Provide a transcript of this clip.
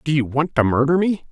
Do you want to murder me?